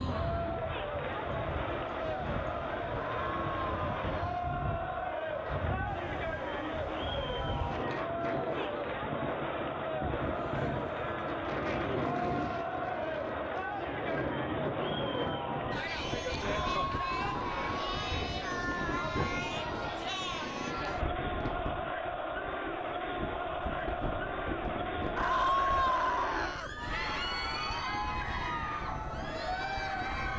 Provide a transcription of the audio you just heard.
(no speech)